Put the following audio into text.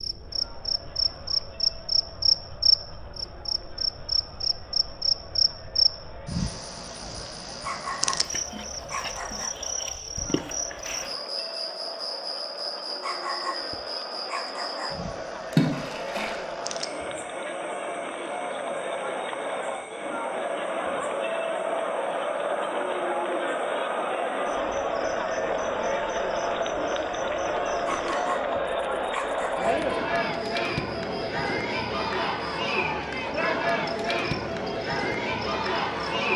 (no speech)